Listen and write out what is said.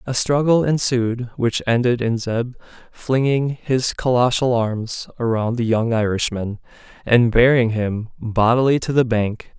A struggle ensued, which ended in Zeb flinging his colossal arms around the young Irishman and bearing him bodily to the bank